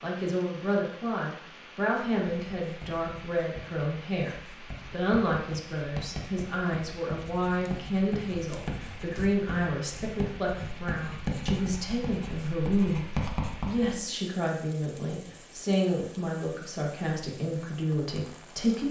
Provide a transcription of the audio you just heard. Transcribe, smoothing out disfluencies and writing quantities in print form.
Like his older brother Clive, Ralph Hammond had dark red curly hair, but unlike his brother's, his eyes were a wide, candid hazel, the green iris thickly flecked with brown. "She was taken from her room " "Yes," she cried vehemently, seeing my look of sarcastic incredulity. "Taken?